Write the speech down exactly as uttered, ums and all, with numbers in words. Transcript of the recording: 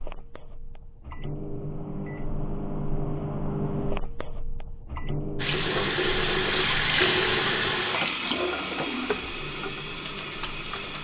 (no speech)